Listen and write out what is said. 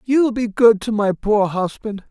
You'll be good to my poor husband.